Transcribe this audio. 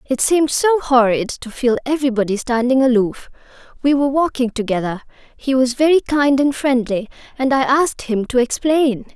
It seemed so horrid to feel everybody standing aloof. We were walking together. He was very kind and friendly, and I asked him to explain.